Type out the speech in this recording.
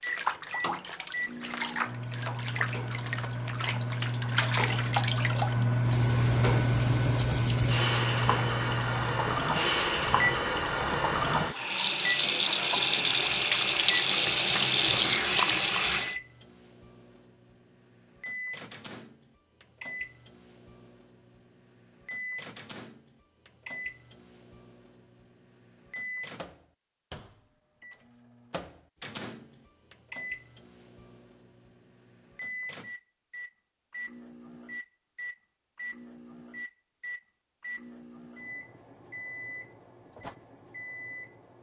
(no speech)